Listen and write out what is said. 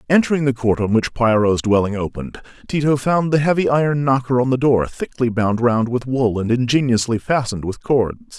Entering the court on which Poirot's dwelling opened, Tito found the heavy iron knocker on the door thickly bound round with wool and ingeniously fastened with cords.